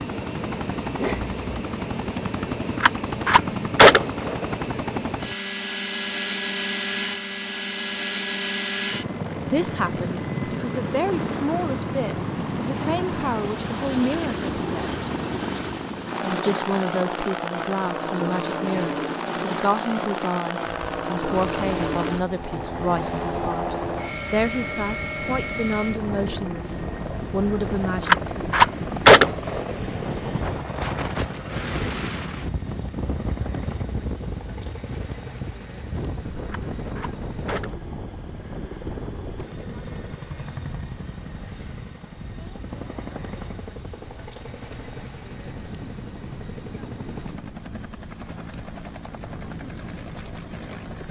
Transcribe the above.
This happened because the very smallest bit had the same power which the whole mirror had possessed. It was just one of those pieces of glass from the magic mirror that had got into his eye, and poor Cain got another piece right in his heart. There he sat, quite benumbed and motionless. One would have imagined he was